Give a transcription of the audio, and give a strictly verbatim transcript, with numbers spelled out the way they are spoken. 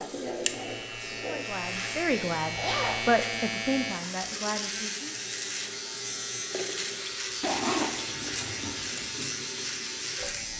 You are glad, very glad, but at the same time, that gladness is